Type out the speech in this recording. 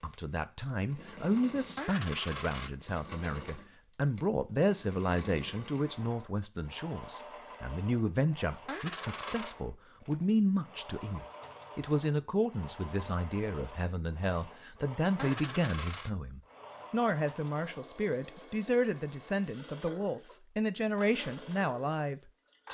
Up to that time, only the Spanish had rounded South America and brought their civilization to its northwestern shores. And the new venture, if successful, would mean much to England. It was in accordance with this idea of heaven and hell that Dante began his poem. Nor has the martial spirit deserted the descendants of the Wolves in the generation now alive.